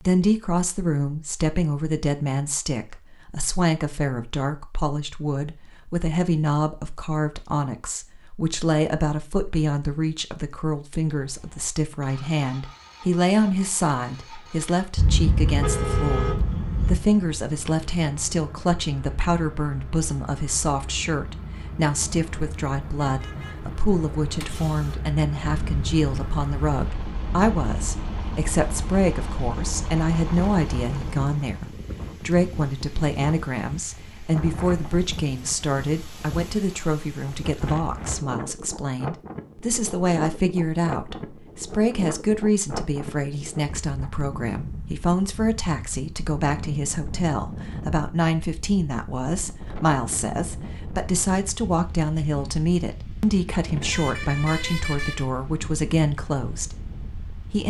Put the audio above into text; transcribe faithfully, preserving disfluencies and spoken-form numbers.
Dundee crossed the room, stepping over the dead man's stick, a swank affair of dark, polished wood, with a heavy knob of carved onyx, which lay about a foot beyond the reach of the curled fingers of the stiff right hand. He lay on his side, his left cheek against the floor, the fingers of his left hand still clutching the powder-burned bosom of his soft shirt, now stiffed with dried blood, a pool of which had formed and then half congealed upon the rug. I was, except Sprague, of course, and I had no idea he'd gone there. Drake wanted to play anagrams, and before the bridge game started, I went to the trophy room to get the box, Miles explained. This is the way I figure it out. Sprague has good reason to be afraid he's next on the program. He phones for a taxi to go back to his hotel, about nine fifteen that was, Miles says, but decides to walk down the hill to meet it. Dundee cut him short by marching toward the door, which was again closed. He